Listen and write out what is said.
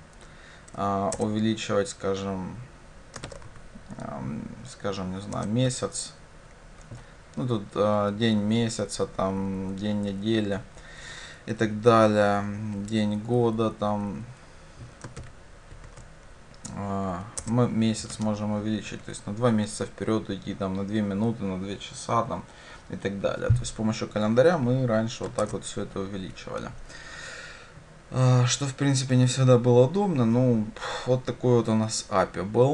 увеличивать, скажем, не знаю, месяц. Ну, тут день месяца, там, день недели и так далее, день года, там, мы месяц можем увеличить, то есть на 2 месяца вперед уйти, там, на 2 минуты, на 2 часа, там, и так далее. То есть с помощью календаря мы раньше вот так вот все это увеличивали. Что, в принципе, не всегда было удобно, ну, вот такой вот у нас API был.